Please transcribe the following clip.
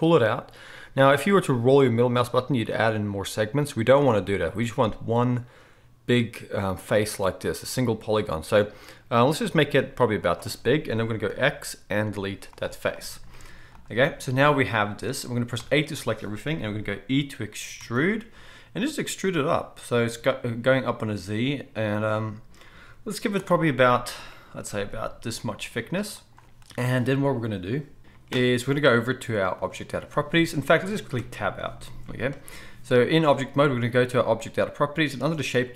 pull it out. Now, if you were to roll your middle mouse button, you'd add in more segments. We don't want to do that. We just want one big face like this, a single polygon. So let's just make it probably about this big, and I'm going to go X and delete that face. Okay, so now we have this. We're going to press A to select everything, and we're going to go E to extrude, and just extrude it up. So it's going up on a Z, and let's give it probably about, let's say about this much thickness. And then what we're going to do is we're going to go over to our object data properties. In fact, let's just quickly tab out. Okay, so in object mode, we're going to go to our object data properties, and under the shape